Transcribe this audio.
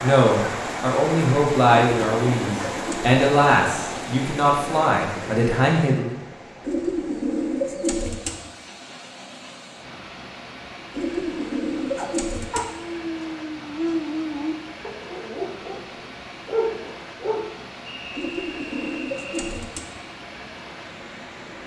No, our only hope lies in our wings. And alas, you cannot fly by the time hidden.